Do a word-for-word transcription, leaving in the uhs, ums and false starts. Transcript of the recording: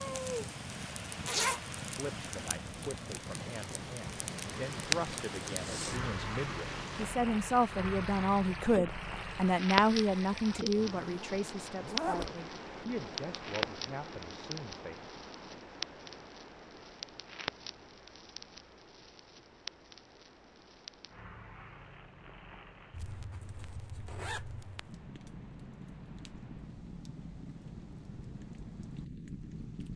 Flips the knife quickly from hand to hand, then thrust it again at Ian's midriff. He said himself that he had done all he could, and that now he had nothing to do but retrace his steps quietly. He had guessed what would happen as soon as they...